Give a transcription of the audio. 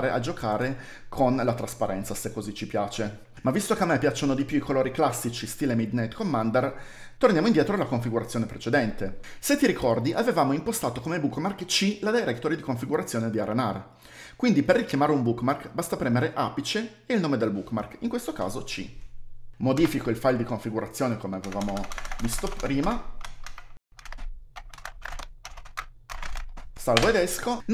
a giocare con la trasparenza, se così ci piace. Ma visto che a me piacciono di più i colori classici stile Midnight Commander, torniamo indietro alla configurazione precedente. Se ti ricordi, avevamo impostato come bookmark C la directory di configurazione di RNR. Quindi per richiamare un bookmark basta premere apice e il nome del bookmark, in questo caso C. Modifico il file di configurazione come avevamo visto prima. Salvo ed esco.